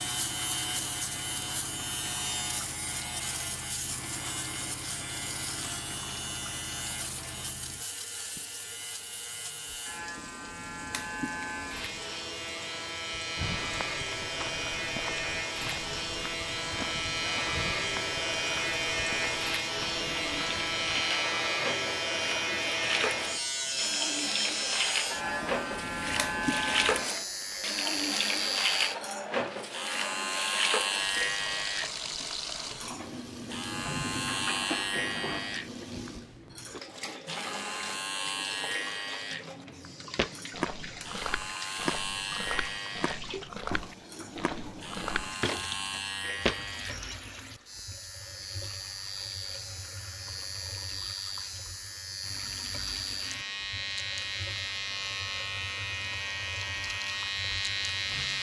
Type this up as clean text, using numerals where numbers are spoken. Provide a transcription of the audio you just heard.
(no speech)